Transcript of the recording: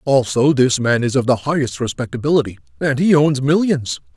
Also, this man is of the highest respectability, and he owns millions.